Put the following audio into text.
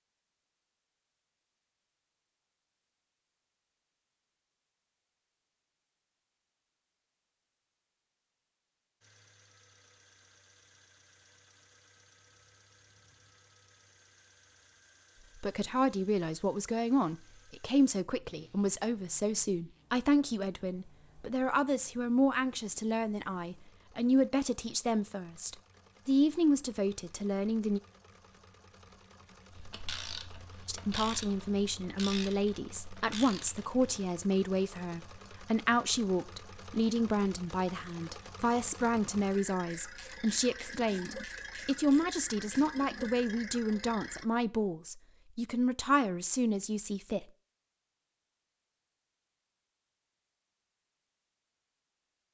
but could hardly realise what was going on. It came so quickly and was over so soon. "I thank you, Edwin, but there are others who are more anxious to learn than I, and you had better teach them first." The evening was devoted to learning the imparting information among the ladies. At once the courtiers made way for her, and out she walked, leading Brandon by the hand. Fire sprang to Mary's eyes, and she exclaimed, "If your Majesty does not like the way we do and dance at my balls, you can retire as soon as you see fit."